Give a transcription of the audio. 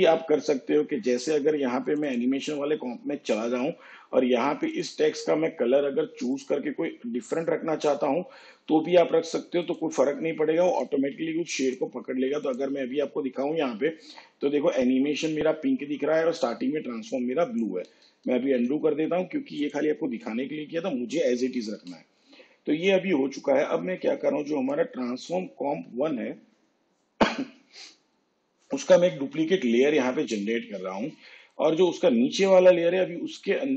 आप कर सकते हो कि जैसे अगर यहाँ पे मैं एनिमेशन वाले कॉम्प में चला जाऊं और यहाँ पे इस टेक्स्ट का मैं कलर अगर चूज करके कोई डिफरेंट रखना चाहता हूं तो भी आप रख सकते हो, तो कोई फर्क नहीं पड़ेगा, वो ऑटोमेटिकली उस शेड को पकड़ लेगा। तो अगर मैं अभी आपको दिखाऊं यहाँ पे तो देखो एनिमेशन मेरा पिंक दिख रहा है और स्टार्टिंग में ट्रांसफॉर्म मेरा ब्लू है। मैं अभी अनडू कर देता हूँ क्योंकि ये खाली आपको दिखाने के लिए किया था, मुझे एज इट इज रखना है। तो ये अभी हो चुका है। अब मैं क्या कर रहा हूँ, जो हमारा ट्रांसफॉर्म कॉम्प 1 है उसका मैं एक डुप्लीकेट लेयर यहाँ पे जनरेट कर रहा हूँ और जो उसका नीचे वाला लेयर है अभी उसके